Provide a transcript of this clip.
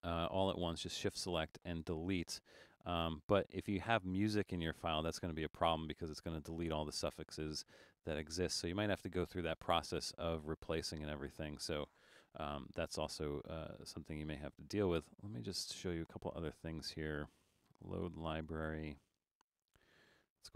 all at once, just shift select and delete. But if you have music in your file, that's going to be a problem because it's going to delete all the suffixes that exist. So you might have to go through that process of replacing and everything. So that's also something you may have to deal with. Let me just show you a couple other things here. Load library.